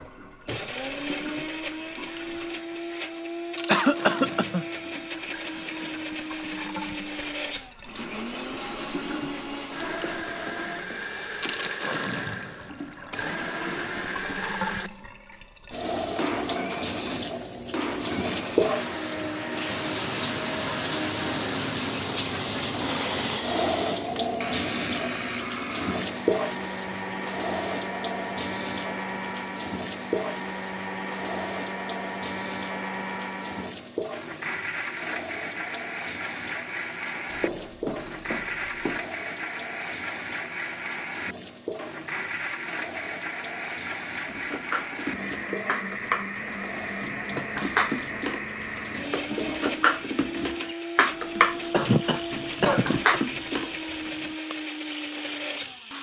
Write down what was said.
(no speech)